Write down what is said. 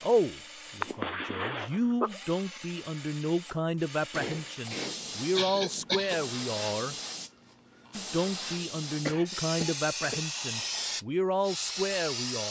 Oh, replied George, you don't be under no kind of apprehension. We're all square, we are. Don't be under no kind of apprehension. We're all square, we are.